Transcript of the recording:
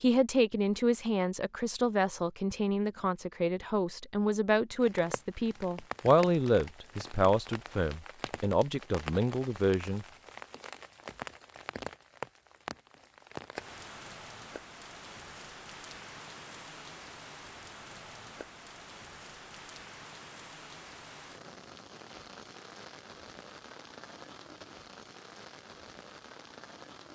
He had taken into his hands a crystal vessel containing the consecrated host and was about to address the people. While he lived, his power stood firm, an object of mingled aversion